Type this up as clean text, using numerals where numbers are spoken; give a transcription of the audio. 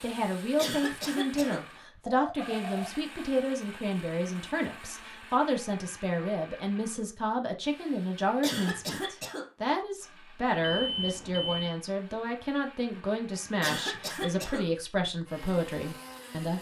They had a real Thanksgiving dinner. The doctor gave them sweet potatoes and cranberries and turnips. Father sent a spare rib, and Mrs. Cobb a chicken and a jar of mincemeat. That is better, Miss Dearborn answered, though I cannot think going to smash is a pretty expression for poetry. Amanda.